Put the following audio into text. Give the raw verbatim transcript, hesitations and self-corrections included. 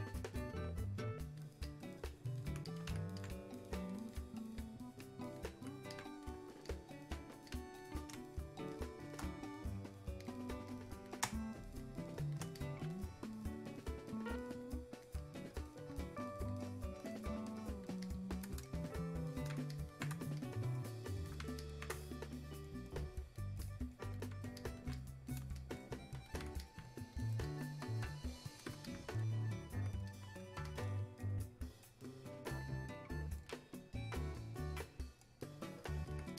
(no speech)